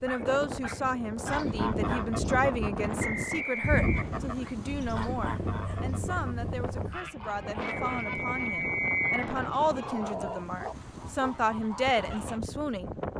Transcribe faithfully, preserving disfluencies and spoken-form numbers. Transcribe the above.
Then of those who saw him, some deemed that he had been striving against some secret hurt, till he could do no more, and some that there was a curse abroad that had fallen upon him, and upon all the kindreds of the mark. Some thought him dead, and some swooning.